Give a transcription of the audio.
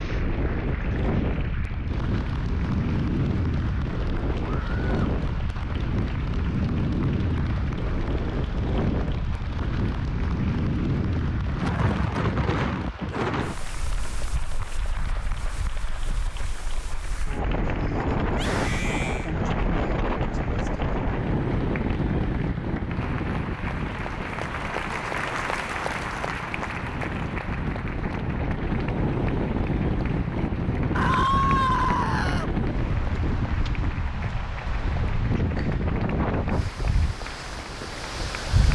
(no speech)